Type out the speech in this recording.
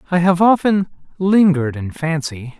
I have often lingered in fancy